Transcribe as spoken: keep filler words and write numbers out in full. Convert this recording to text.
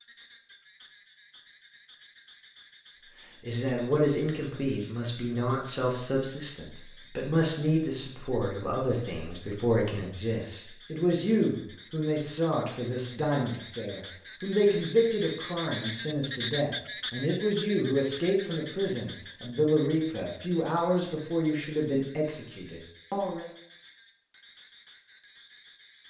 is that what is incomplete must be not self-subsistent, but must need the support of other things before it can exist. It was you whom they sought for this diamond affair, whom they convicted of crime and sentenced to death, and it was you who escaped from the prison at Villarica a few hours before you should have been executed. All right.